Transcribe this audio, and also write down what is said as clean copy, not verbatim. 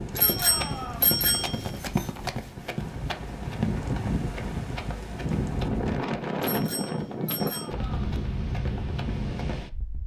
(no speech)